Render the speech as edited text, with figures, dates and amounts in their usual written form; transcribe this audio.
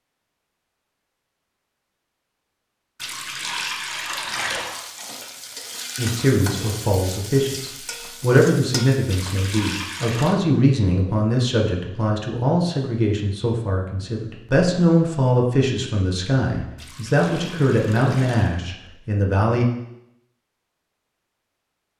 Materials for false officials. Whatever the significance may be, our quasi-reasoning upon this subject applies to all segregation so far considered. The best known fall of fishes from the sky is that which occurred at Mountain Ash in the Valley